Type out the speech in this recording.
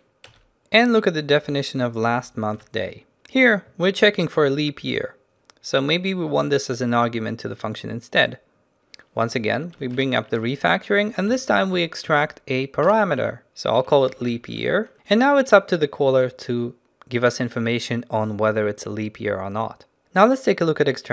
And look at the definition of last month day. Here, we're checking for a leap year. So maybe we want this as an argument to the function instead. Once again, we bring up the refactoring, and this time we extract a parameter. So I'll call it leap year. And now it's up to the caller to give us information on whether it's a leap year or not. Now let's take a look at extraction.